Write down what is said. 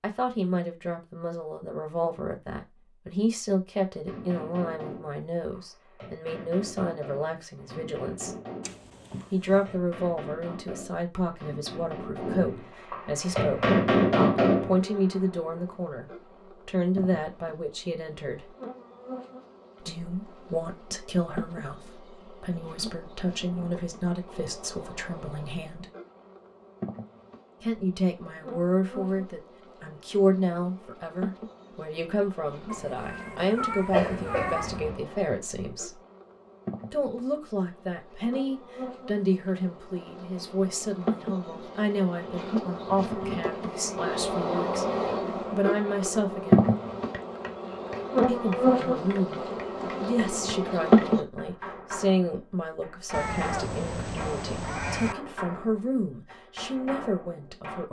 I thought he might have dropped the muzzle of the revolver at that, but he still kept it in a line with my nose, and made no sign of relaxing his vigilance. He dropped the revolver into a side pocket of his waterproof coat as he spoke, and, pointing me to the door in the corner, turned to that by which he had entered. "Do you want to kill her, Ralph?" Penny whispered, touching one of his knotted fists with a trembling hand. "Can't you take my word for it that I'm cured now, forever?" "Where do you come from?" said I. "I am to go back with you to investigate the affair, it seems." "Don't look like that, Penny," Dundee heard him plead, his voice suddenly humble. "I know I've been an awful cat these last few weeks, but I'm myself again. Even for her room." "Yes," she cried vehemently, seeing my look of sarcastic incredulity. "Taken from her room. She never went of her